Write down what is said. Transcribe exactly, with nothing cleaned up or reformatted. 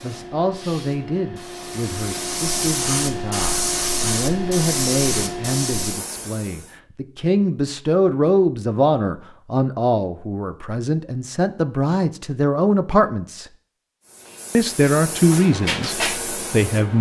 Thus also they did with her sister Dunyazad. And when they had made an end of the display, the king bestowed robes of honor on all who were present and sent the brides to their own apartments. This there are two reasons. They have